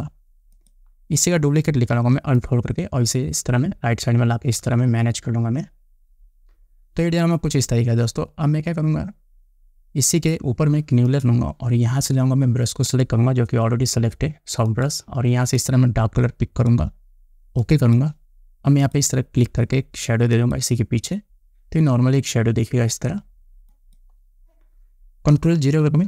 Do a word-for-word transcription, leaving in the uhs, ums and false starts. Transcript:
इसी का डुप्लीकेट लेकर आऊँगा मैं अल्ट होल्ड करके, और इसे इस तरह में राइट साइड में ला के इस तरह में मैनेज कर लूँगा मैं। तो ये डायग्राम कुछ इस तरीके है दोस्तों। अब मैं क्या करूँगा, इसी के ऊपर मैं एक न्यू लेयर लूँगा और यहाँ से जाऊँगा मैं ब्रश को सिलेक्ट करूँगा जो कि ऑलरेडी सेलेक्ट है, सॉफ्ट ब्रश, और यहाँ से इस तरह मैं डार्क कलर पिक करूँगा, ओके करूँगा। अब मैं यहाँ पे इस तरह क्लिक करके एक शेडो दे दूँगा इसी के पीछे। तो नॉर्मली एक शेडो देखिएगा इस तरह। कंट्रोल जीरो करके मैं